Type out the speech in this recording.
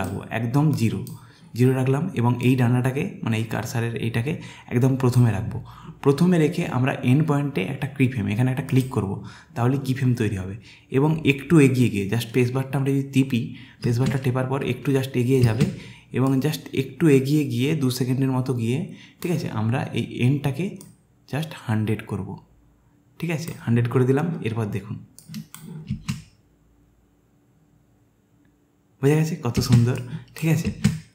রাখবো, একদম 0 রাখলাম এবং এই ডানাটাকে মানে এই কার্সারের এইটাকে একদম প্রথমে রাখবো। প্রথমে রেখে আমরা এন্ড পয়েন্টে একটা কিফ্রেম এখানে একটা ক্লিক করব, তাহলে কিফ্রেম তৈরি হবে। এবং একটু এগিয়ে গিয়ে জাস্ট স্পেসবারটা আমরা যদি টিপি, স্পেসবারটা টেপার পর একটু জাস্ট এগিয়ে যাবে এবং জাস্ট একটু এগিয়ে গিয়ে 2 সেকেন্ডের মতো গিয়ে, ঠিক আছে, আমরা এই এন্ডটাকে জাস্ট 100 করব, ঠিক আছে, 100 করে দিলাম। এরপর দেখুন বোঝা গেছে কত সুন্দর, ঠিক আছে।